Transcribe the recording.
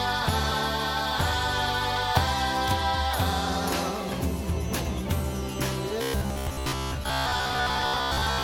(no speech)